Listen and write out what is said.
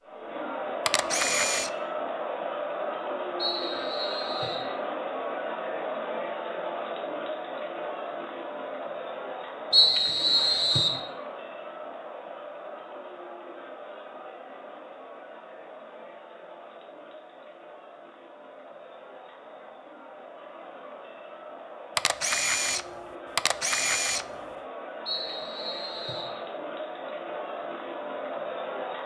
(no speech)